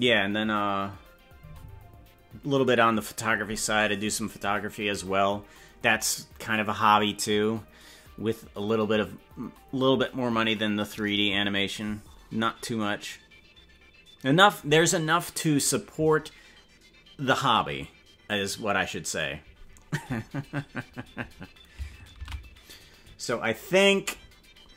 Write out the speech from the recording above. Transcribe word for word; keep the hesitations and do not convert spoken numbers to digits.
yeah, and then uh, a little bit on the photography side. I do some photography as well. That's kind of a hobby too, with a little bit of a little bit more money than the three D animation. Not too much. Enough. There's enough to support the hobby, is what I should say. So I think